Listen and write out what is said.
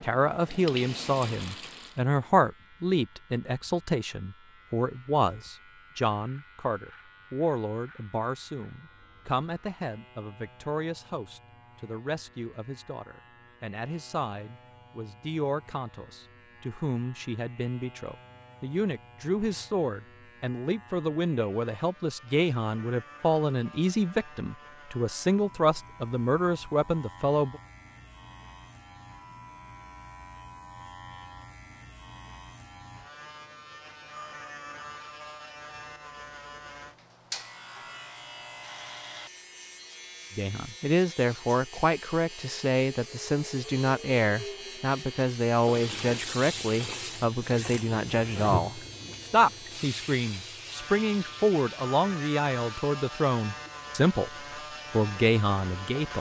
Tara of Helium saw him, and her heart leaped in exultation, for it was John Carter, warlord of Barsoom, come at the head of a victorious host to the rescue of his daughter, and at his side was Dior Cantos, to whom she had been betrothed. The eunuch drew his sword and leaped for the window where the helpless Gahan would have fallen an easy victim to a single thrust of the murderous weapon the fellow bore. Gahan. It is, therefore, quite correct to say that the senses do not err, not because they always judge correctly, but because they do not judge at all. "Stop!" he screamed, springing forward along the aisle toward the throne. Simple, for Gahan of Gathol.